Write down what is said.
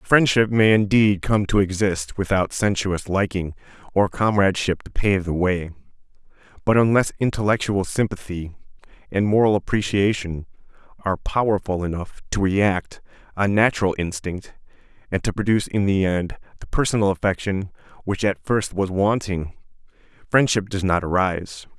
Friendship may indeed come to exist without sensuous liking or comradeship to pave the way. But unless intellectual sympathy and moral appreciation are powerful enough to react on natural instinct and to produce in the end the personal affection which at first was wanting, friendship does not arise.